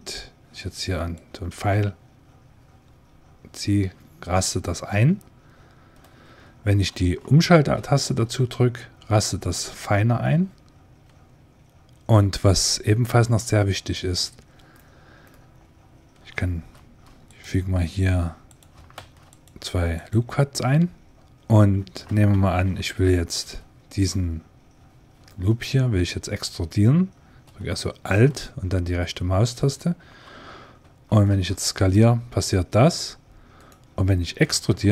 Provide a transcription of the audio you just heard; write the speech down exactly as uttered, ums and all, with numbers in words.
ich jetzt hier an so einen Pfeil ziehe, rastet das ein. Wenn ich die Umschalttaste dazu drücke, rastet das feiner ein. Und was ebenfalls noch sehr wichtig ist, ich kann, ich füge mal hier zwei Loop Cuts ein und nehmen wir mal an, ich will jetzt diesen Loop hier, will ich jetzt extrudieren. Drücke also Alt und dann die rechte Maustaste. Und wenn ich jetzt skaliere, passiert das. Und wenn ich extrudiere,